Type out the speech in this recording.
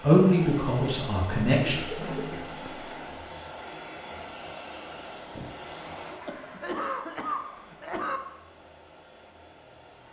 only because our connection